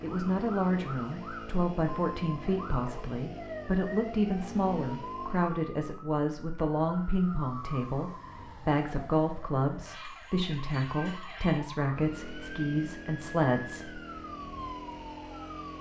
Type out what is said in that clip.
It was not a large room, 12 by 14 feet possibly, but it looked even smaller, crowded as it was with the long ping pong table, bags of golf clubs, fishing tackle, tennis rackets, skis and sleds.